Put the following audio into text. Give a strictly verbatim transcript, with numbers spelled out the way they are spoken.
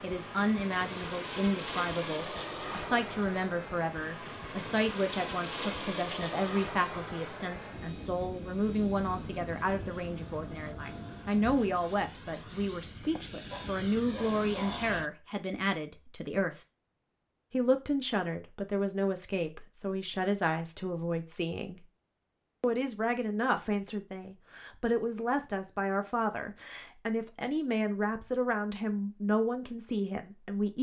It is unimaginable, indescribable, a sight to remember forever, a sight which at once took possession of every faculty of sense and soul, removing one altogether out of the range of ordinary life. I know we all wept, but we were speechless, for a new glory and terror had been added to the earth. He looked and shuddered, but there was no escape, so he shut his eyes to avoid seeing. "Oh, it is ragged enough," answered they, "but it was left us by our father, and if any man wraps it around him no one can see him, and we